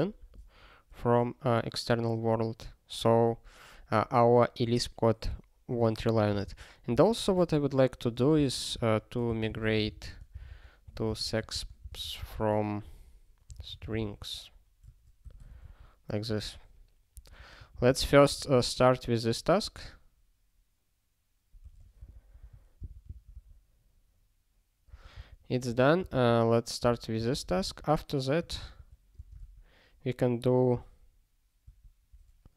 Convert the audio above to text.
from external world, so our Lisp code won't rely on it. And also what I would like to do is to migrate to sex from strings like this. Let's first start with this task. It's done. Let's start with this task. After that, we can do